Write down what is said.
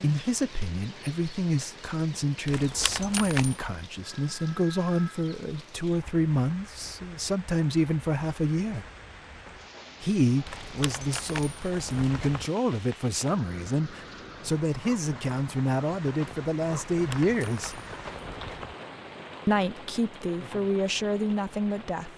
In his opinion, everything is concentrated somewhere in consciousness and goes on for 2 or 3 months, sometimes even for half a year. He was the sole person in control of it for some reason, so that his accounts were not audited for the last 8 years. Knight, keep thee, for we assure thee nothing but death.